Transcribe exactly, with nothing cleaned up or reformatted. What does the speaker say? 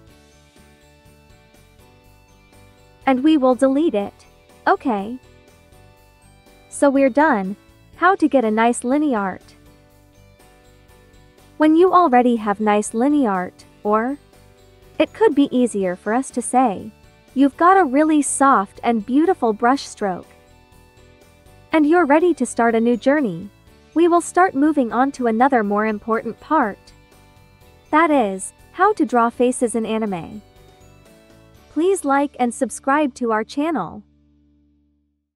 And we will delete it. Okay. So we're done. How to get a nice linear art. When you already have nice linear art, or it could be easier for us to say, you've got a really soft and beautiful brush stroke, and you're ready to start a new journey, we will start moving on to another more important part. That is, how to draw faces in anime. Please like and subscribe to our channel.